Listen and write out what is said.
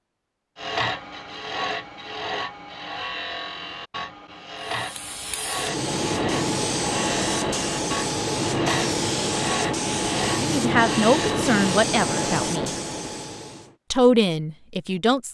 You have no concern whatever about me. Toad in. If you don't